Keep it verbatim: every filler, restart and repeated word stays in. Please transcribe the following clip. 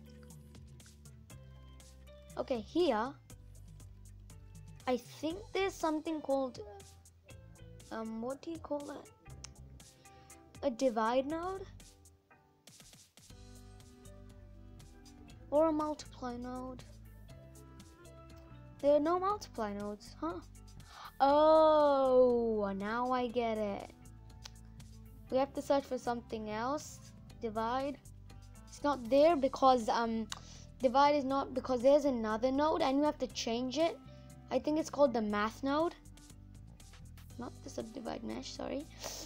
Okay, here I think there's something called um what do you call it? A divide node or a multiply node. There are no multiply nodes, huh? Oh, now I get it. We have to search for something else. Divide. It's not there because um divide is not because there's another node and you have to change it. I think it's called the math node. Not the subdivide mesh, sorry.